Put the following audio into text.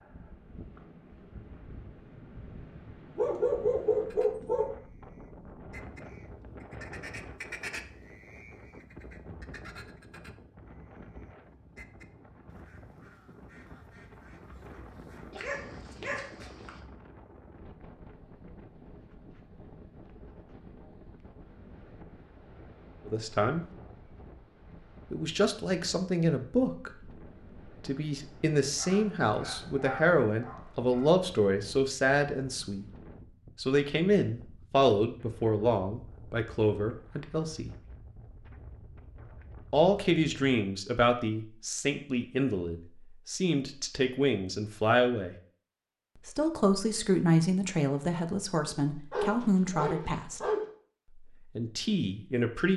This time, it was just like something in a book. To be in the same house with the heroine of a love story so sad and sweet. So they came in, followed before long by Clover and Elsie. All Katie's dreams about the saintly invalid seemed to take wings and fly away. Still closely scrutinizing the trail of the Headless Horseman, Calhoun trotted past. And T, in a pretty